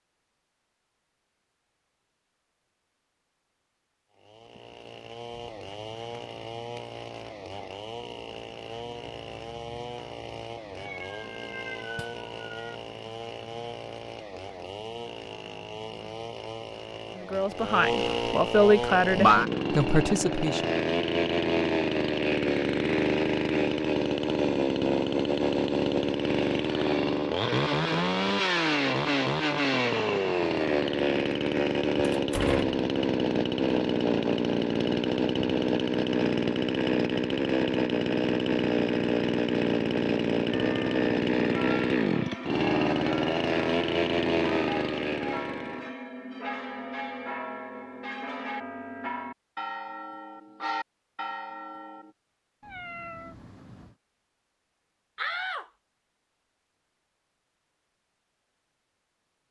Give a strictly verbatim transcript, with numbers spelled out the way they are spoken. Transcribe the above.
Girls behind, while Philly clattered ahead. No participation.